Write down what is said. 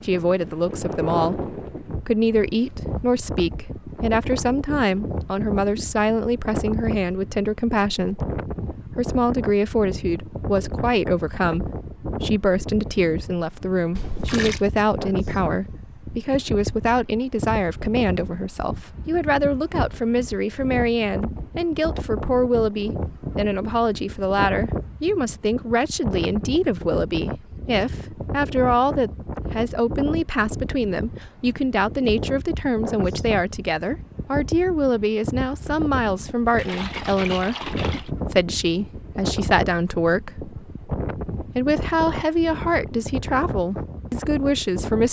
She avoided the looks of them all, could neither eat nor speak, and after some time, on her mother silently pressing her hand with tender compassion, her small degree of fortitude was quite overcome. She burst into tears and left the room. She was without any power, because she was without any desire of command over herself. "You had rather look out for misery for Marianne, and guilt for poor Willoughby, than an apology for the latter. You must think wretchedly indeed of Willoughby, if, after all that has openly passed between them, you can doubt the nature of the terms on which they are together. Our dear Willoughby is now some miles from Barton, Elinor," said she, as she sat down to work, "and with how heavy a heart does he travel! His good wishes for Mr.